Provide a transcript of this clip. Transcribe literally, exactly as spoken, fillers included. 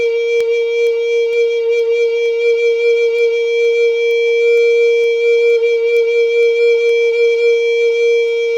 (no speech)